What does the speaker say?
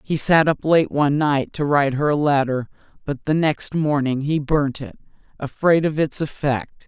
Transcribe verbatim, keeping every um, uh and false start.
He sat up late one night to write her a letter, but the next morning he burnt it, afraid of its effect.